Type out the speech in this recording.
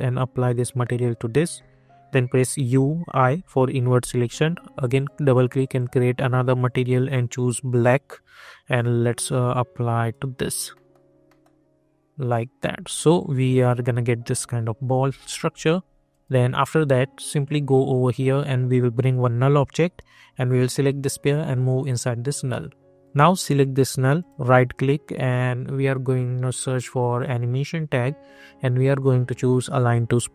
and apply this material to this. Then press UI for invert selection. Again double click and create another material and choose black, and let's apply to this like that. So we are gonna get this kind of ball structure. Then after that, simply go over here and we will bring one null object, and we will select this pair and move inside this null. Now select this null, right click, and we are going to search for animation tag, and we are going to choose align to